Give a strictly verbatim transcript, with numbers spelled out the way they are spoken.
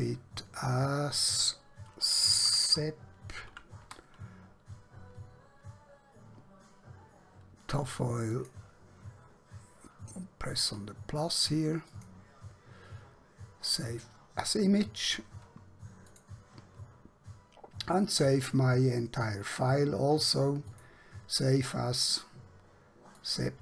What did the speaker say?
bit as sep Topfoil, press on the plus here, save as image, and save my entire file also, save as sep